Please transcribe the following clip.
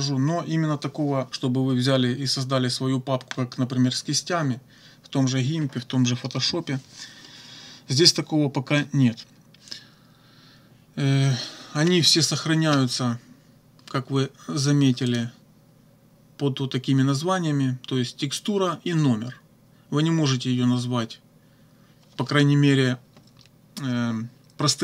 Но именно такого, чтобы вы взяли и создали свою папку, как, например, с кистями, в том же GIMP, в том же Photoshop, здесь такого пока нет. Они все сохраняются, как вы заметили, под вот такими названиями, то есть текстура и номер. Вы не можете ее назвать, по крайней мере, простым